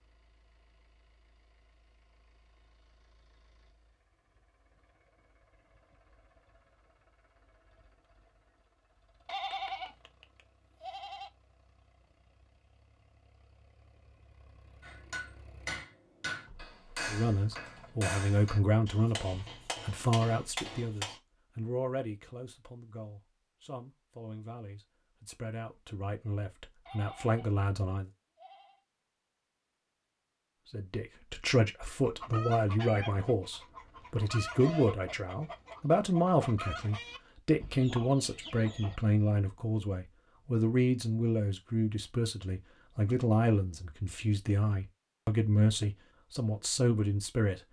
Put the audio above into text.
The runners, all having open ground to run upon, had far outstripped the others, and were already close upon the goal. Some, following valleys, had spread out to right and left, and outflanked the lads on either. Said Dick, to trudge afoot the while you ride my horse. But it is good wood, I trow. About a mile from Kettley, Dick came to one such break in the plain line of causeway, where the reeds and willows grew dispersedly, like little islands, and confused the eye. Rugged Mercy, somewhat sobered in spirit,